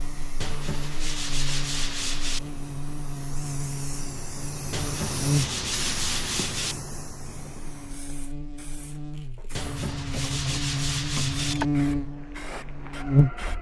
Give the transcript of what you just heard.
(no speech)